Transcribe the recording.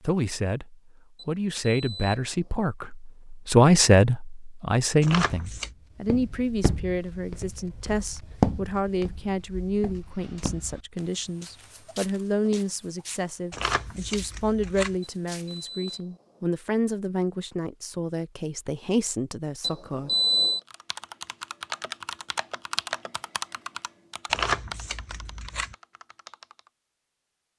So he said, "What do you say to Battersea Park?" So I said, "I say nothing." At any previous period of her existence, Tess would hardly have cared to renew the acquaintance in such conditions, but her loneliness was excessive, and she responded readily to Marian's greeting. When the friends of the vanquished knight saw their case, they hastened to their succour.